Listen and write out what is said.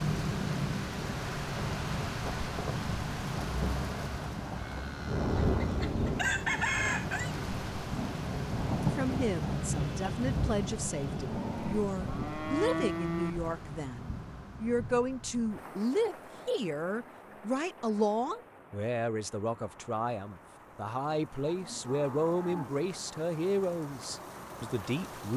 From him, some definite pledge of safety. You're living in New York then. You're going to live here right along? Where is the Rock of Triumph, the high place where Rome embraced her heroes? Was the deep